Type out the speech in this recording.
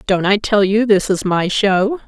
Don't I tell you this is my show?